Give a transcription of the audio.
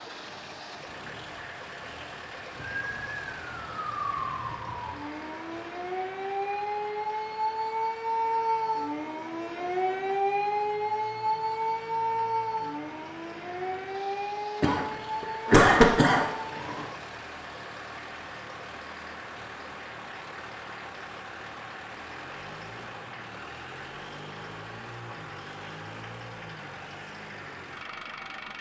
(no speech)